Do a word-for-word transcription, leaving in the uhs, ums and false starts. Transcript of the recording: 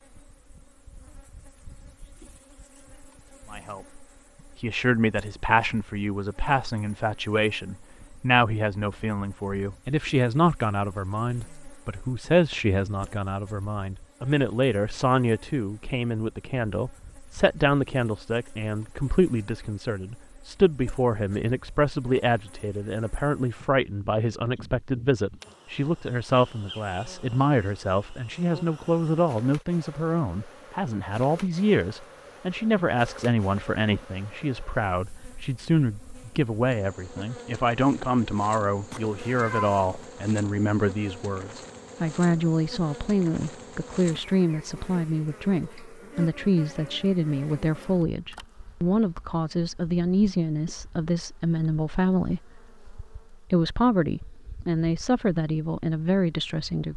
My help. He assured me that his passion for you was a passing infatuation. Now he has no feeling for you. And if she has not gone out of her mind? But who says she has not gone out of her mind? A minute later, Sonia, too, came in with the candle, set down the candlestick, and, completely disconcerted, stood before him inexpressibly agitated and apparently frightened by his unexpected visit. She looked at herself in the glass, admired herself, and she has no clothes at all, no things of her own, hasn't had all these years, and she never asks anyone for anything. She is proud. She'd sooner give away everything. If I don't come tomorrow, you'll hear of it all, and then remember these words. I gradually saw plainly the clear stream that supplied me with drink, and the trees that shaded me with their foliage. One of the causes of the uneasiness of this amenable family. It was poverty, and they suffered that evil in a very distressing degree.